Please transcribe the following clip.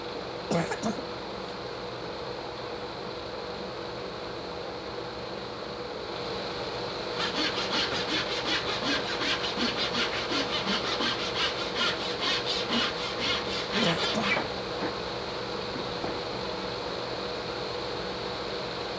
(no speech)